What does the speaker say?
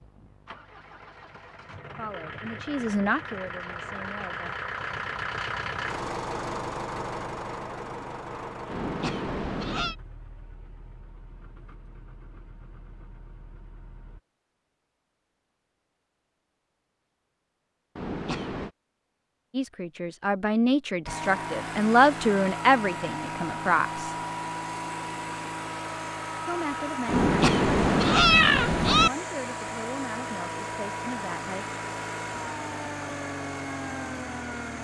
Followed, and the cheese is inoculated in the same way. These creatures are by nature destructive and love to ruin everything they come across. No method of manufacturing. 1/3 of the total amount of milk is placed in a vat